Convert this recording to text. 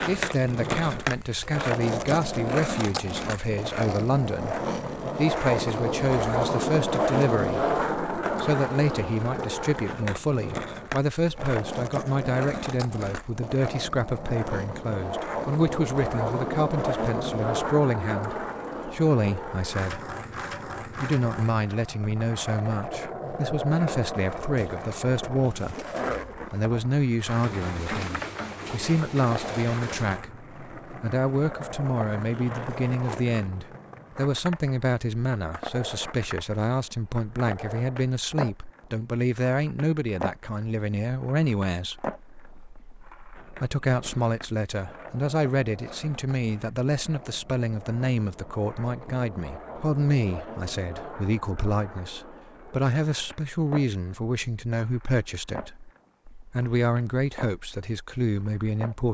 If then the Count meant to scatter these ghastly refuges of his over London, these places were chosen as the first of delivery, so that later he might distribute more fully. By the first post I got my directed envelope with a dirty scrap of paper enclosed, on which was written with a carpenter's pencil in a sprawling hand, "Surely," I said, "you do not mind letting me know so much." This was manifestly a prig of the first water, and there was no use arguing with him. We seem at last to be on the track, and our work of tomorrow may be the beginning of the end. There was something about his manner so suspicious that I asked him point blank if he had been asleep. "Don't believe there ain't nobody of that kind living here, or anywheres." I took out Smollett's letter, and as I read it, it seemed to me that the lesson of the spelling of the name of the court might guide me. "Pardon me," I said, with equal politeness, "but I have a special reason for wishing to know who purchased it, and we are in great hopes that his clue may be an important